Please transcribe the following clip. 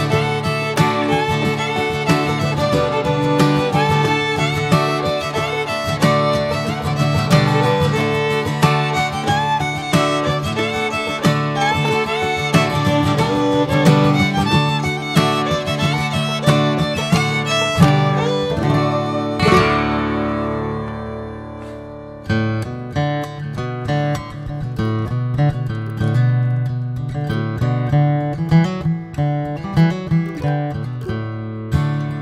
(no speech)